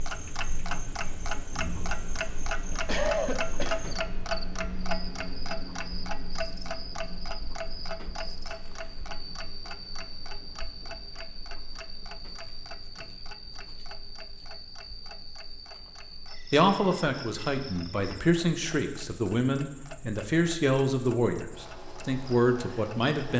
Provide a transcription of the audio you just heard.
The awful effect was heightened by the piercing shrieks of the women and the fierce yells of the warriors. Distinct words of what might have been